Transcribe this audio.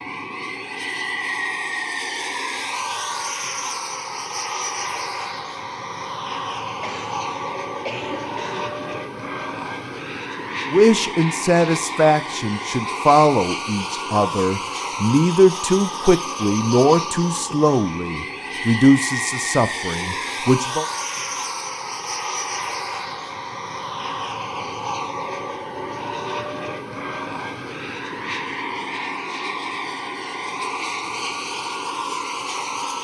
Wish and satisfaction should follow each other, neither too quickly nor too slowly, reduces the suffering, which